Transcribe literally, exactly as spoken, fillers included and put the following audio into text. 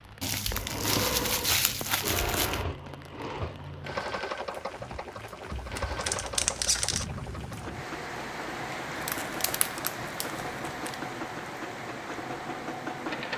(no speech)